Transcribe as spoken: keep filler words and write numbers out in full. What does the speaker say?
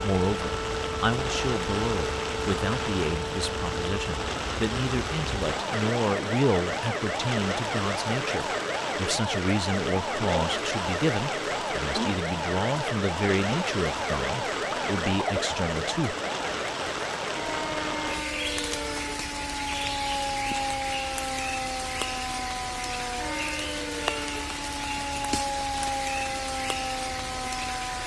Moreover, I will show below, without the aid of this proposition, that neither intellect nor will have pertained to God's nature. If such a reason or cause should be given, it must either be drawn from the very nature of God, or be external to Him.